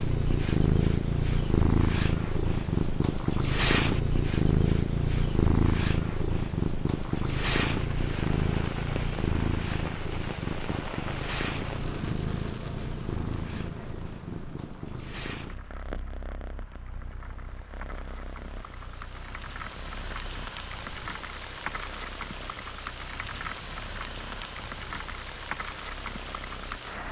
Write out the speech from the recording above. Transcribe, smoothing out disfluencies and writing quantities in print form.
(no speech)